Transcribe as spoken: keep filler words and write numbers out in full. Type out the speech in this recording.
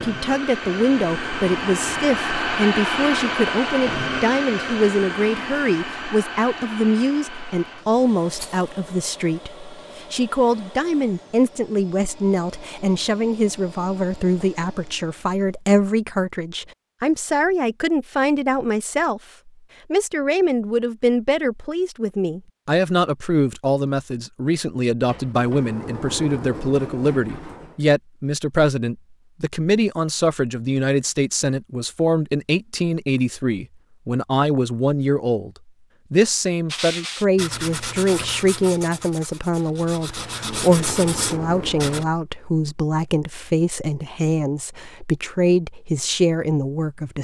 He tugged at the window, but it was stiff, and before she could open it, Diamond, who was in a great hurry, was out of the mews and almost out of the street. She called, "Diamond!" Instantly West knelt, and shoving his revolver through the aperture, fired every cartridge. "I'm sorry I couldn't find it out myself. Mister Raymond would have been better pleased with me." "I have not approved all the methods recently adopted by women in pursuit of their political liberty. Yet, Mister President, the Committee on Suffrage of the United States Senate was formed in eighteen eighty-three, when I was one year old. This same federal..." Crazed with drink, shrieking anathemas upon the world, or some slouching lout whose blackened face and hands betrayed his share in the work of